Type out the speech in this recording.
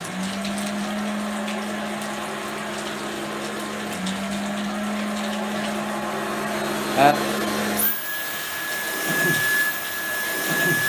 (no speech)